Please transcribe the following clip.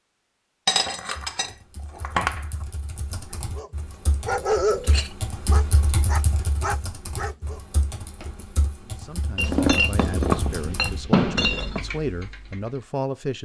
Sometimes by atmospheric dislodgement. Months later, another fall of fish